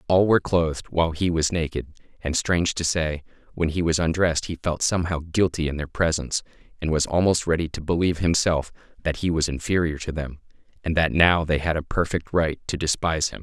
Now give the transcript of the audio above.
All were clothed while he was naked, and strange to say, when he was undressed he felt somehow guilty in their presence, and was almost ready to believe himself that he was inferior to them, and that now they had a perfect right to despise him.